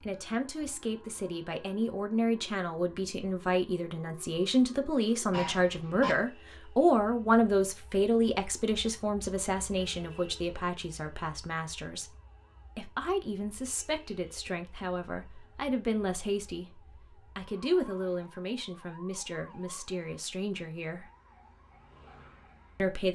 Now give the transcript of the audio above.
An attempt to escape the city by any ordinary channel would be to invite either denunciation to the police on the charge of murder, or one of those fatally expeditious forms of assassination of which the Apaches are past masters. If I'd even suspected its strength, however, I'd have been less hasty. I could do with a little information from Mr. Mysterious Stranger here. Pay